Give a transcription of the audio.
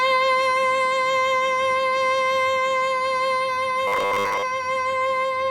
(no speech)